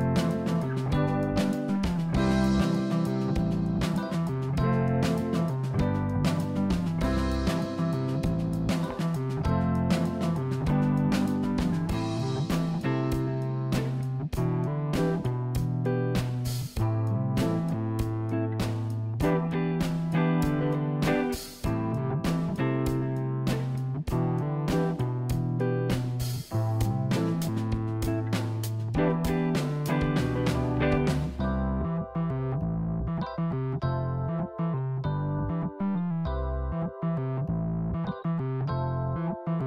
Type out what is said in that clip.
(no speech)